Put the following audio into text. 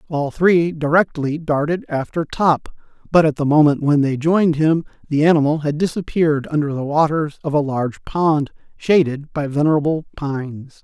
All three directly darted after Top, but at the moment when they joined him, the animal had disappeared under the waters of a large pond, shaded by venerable pines.